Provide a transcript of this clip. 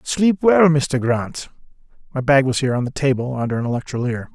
Sleep well, Mr. Grant. My bag was here on the table under an electrolier.